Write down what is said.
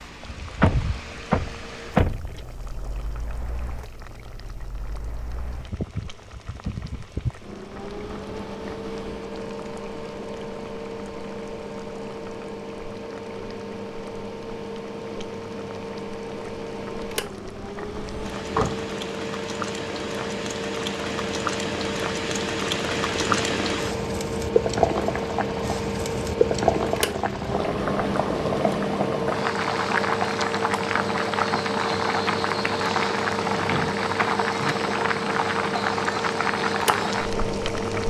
(no speech)